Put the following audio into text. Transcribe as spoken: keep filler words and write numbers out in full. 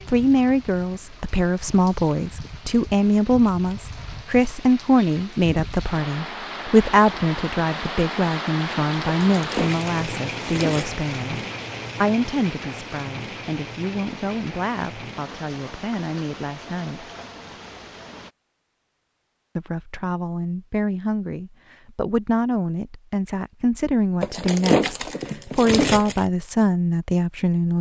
Three merry girls, a pair of small boys, two amiable mammas, Chris and Corny made up the party, with Abner to drive the big wagon drawn by Milk and Molasses, the yellow spaniel. I intend to be spry, and if you won't go and blab, I'll tell you a plan I made last night. Of rough travel and very hungry, but would not own it, and sat considering what to do next, for he saw by the sun that the afternoon was